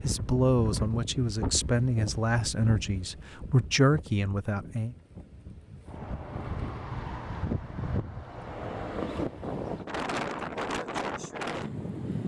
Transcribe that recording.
His blows, on which he was expending his last energies, were jerky and without aim.